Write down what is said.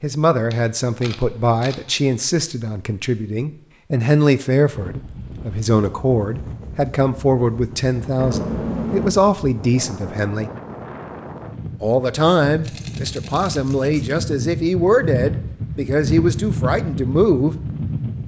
His mother had something put by that she insisted on contributing, and Henley Fairford, of his own accord, had come forward with 10,000. It was awfully decent of Henley. All the time, Mr. Possum lay just as if he were dead, because he was too frightened to move.